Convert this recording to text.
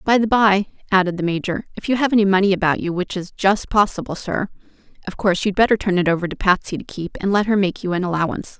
By the by, added the Major, if you have any money about you, which is just possible, sir, of course you'd better turn it over to Patsy to keep and let her make you an allowance.